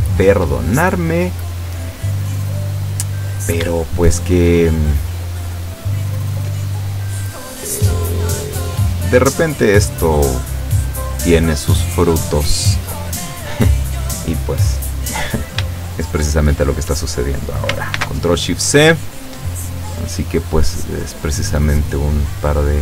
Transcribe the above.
perdonarme, pero pues que de repente esto tiene sus frutos. Y pues es precisamente lo que está sucediendo ahora. Control Shift C. Así que pues es precisamente un par de